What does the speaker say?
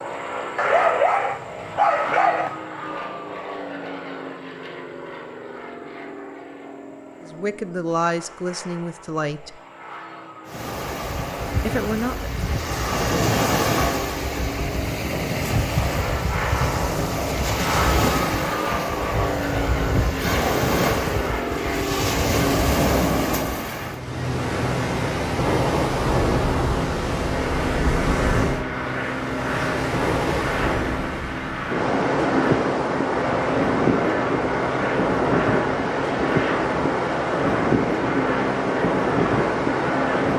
His wicked little eyes glistening with delight. If it were not...